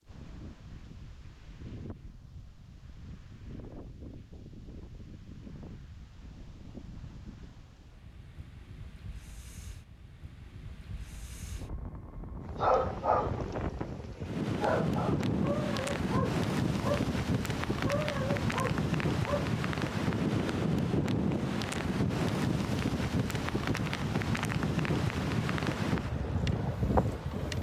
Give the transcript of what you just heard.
(no speech)